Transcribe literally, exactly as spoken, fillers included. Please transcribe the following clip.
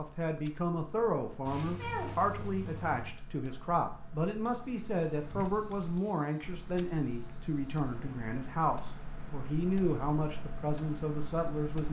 had become a thorough farmer, heartily attached to his crop. But it must be said that Herbert was more anxious than any to return to Granite House, for he knew how much the presence of the settlers was